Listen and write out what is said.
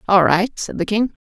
"All right," said the king.